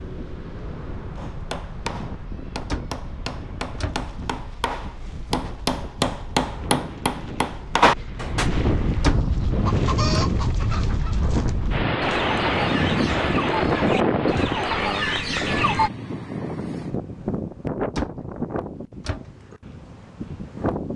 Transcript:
(no speech)